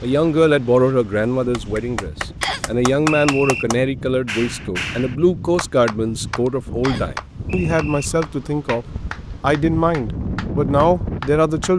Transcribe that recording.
A young girl had borrowed her grandmother's wedding dress, and a young man wore a canary-colored waistcoat and a blue Coast Guardman's coat of old time. I had myself to think of. I didn't mind, but now there are the children.